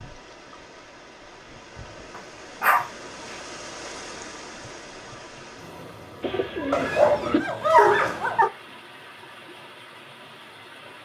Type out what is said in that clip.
(no speech)